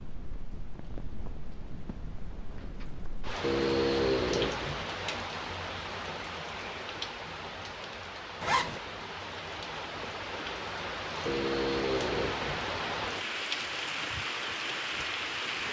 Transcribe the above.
(no speech)